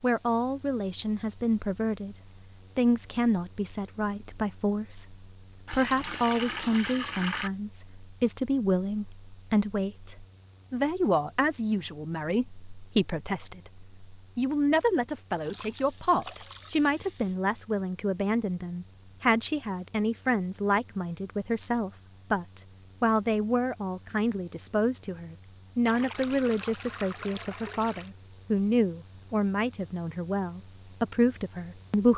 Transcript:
Where all relation has been perverted, things cannot be set right by force. Perhaps all we can do sometimes is to be willing and wait. "There you are, as usual, Mary," he protested. "You will never let a fellow take your part." She might have been less willing to abandon them had she had any friends like-minded with herself. But, while they were all kindly disposed to her, none of the religious associates of her father, who knew, or might have known her well, approved of her.